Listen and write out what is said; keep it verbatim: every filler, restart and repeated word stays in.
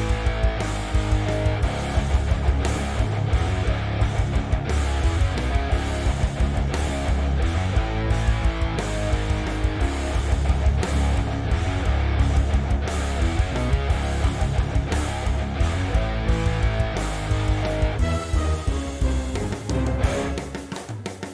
(no speech)